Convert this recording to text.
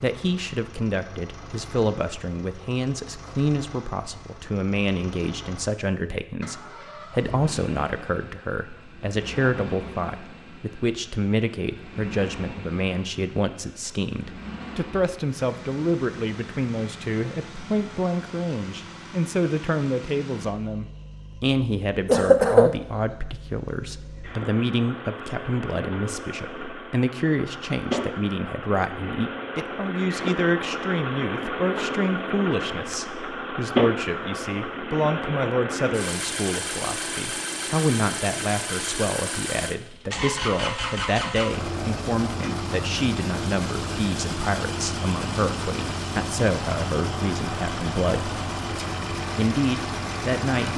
that he should have conducted his filibustering with hands as clean as were possible to a man engaged in such undertakings had also not occurred to her as a charitable thought with which to mitigate her judgment of a man she had once esteemed. To thrust himself deliberately between those two at point-blank range, and so to turn the tables on them. And he had observed all the odd particulars of the meeting of Captain Blood and Miss Bishop, and the curious change that meeting had wrought in it argues either extreme youth or extreme foolishness. His lordship, you see, belonged to my Lord Sutherland's school of philosophy. How would not that laughter swell if he added that this girl had that day informed him that she did not number thieves and pirates among her acquaintance. Not so, however, reasoned Captain Blood. Indeed, that night